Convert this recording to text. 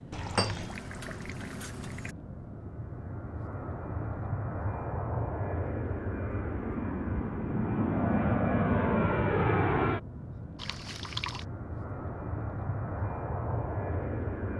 (no speech)